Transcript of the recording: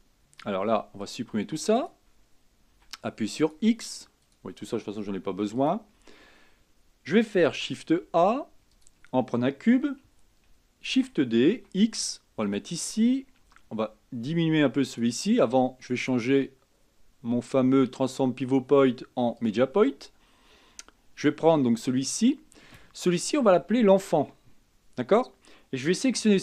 Alors là, on va supprimer tout ça. Appuie sur X. Oui, tout ça, de toute façon, je n'en ai pas besoin. Je vais faire Shift A, en prendre un cube. Shift D, X, on va le mettre ici. On va diminuer un peu celui-ci. Avant, je vais changer mon fameux Transform Pivot Point en Media Point. Je vais prendre donc celui-ci. Celui-ci, on va l'appeler l'enfant. D'accord? Et je vais sélectionner